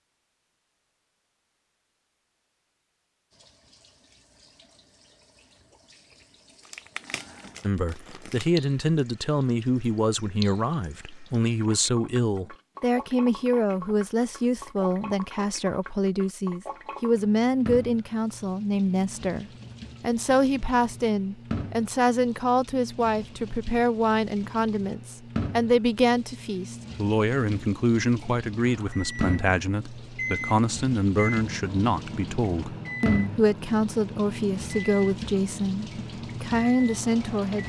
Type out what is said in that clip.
Remember that he had intended to tell me who he was when he arrived, only he was so ill. There came a hero who was less youthful than Castor or Polydeuces. He was a man good in counsel named Nestor. And so he passed in, and Sazin called to his wife to prepare wine and condiments, and they began to feast. The lawyer, in conclusion, quite agreed with Miss Plantagenet that Coniston and Bernard should not be told. Who had counseled Orpheus to go with Jason. Chiron the centaur had